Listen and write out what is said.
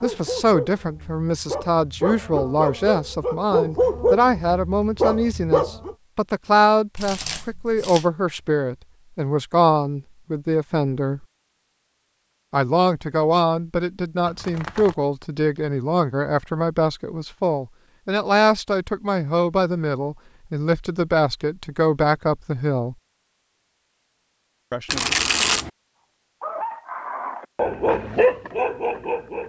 This was so different from Mrs. Todd's usual largesse of mind that I had a moment's uneasiness, but the cloud passed quickly over her spirit and was gone with the offender. I longed to go on, but it did not seem frugal to dig any longer after my basket was full, and at last I took my hoe by the middle and lifted the basket to go back up the hill.